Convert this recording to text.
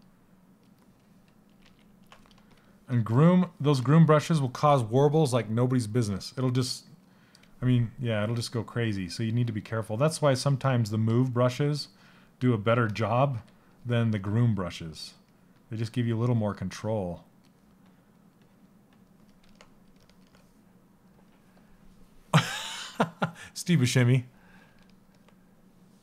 And those groom brushes will cause warbles like nobody's business. It'll just, I mean, yeah, it'll just go crazy. So you need to be careful. That's why sometimes the move brushes do a better job than the groom brushes. They just give you a little more control. Steve Buscemi.